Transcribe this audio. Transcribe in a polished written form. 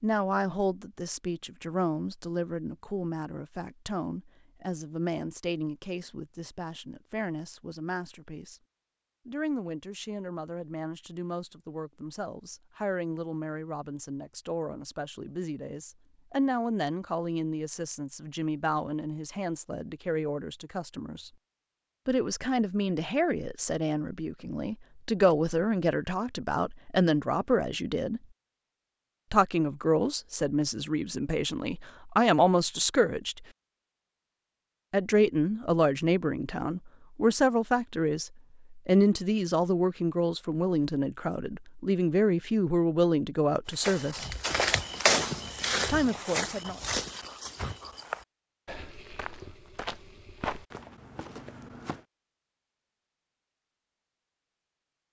Now I hold that this speech of Jerome's, delivered in a cool, matter-of-fact tone, as of a man stating a case with dispassionate fairness, was a masterpiece. During the winter she and her mother had managed to do most of the work themselves, hiring little Mary Robinson next door on especially busy days, and now and then calling in the assistance of Jimmy Bowen and his hand sled to carry orders to customers. "But it was kind of mean to Harriet," said Anne rebukingly, "to go with her and get her talked about, and then drop her as you did." "Talking of girls," said Mrs. Reeves impatiently, "I am almost discouraged. At Drayton, a large neighboring town, were several factories, and into these all the working girls from Willington had crowded, leaving very few who were willing to go out to service. Time, of course, had not...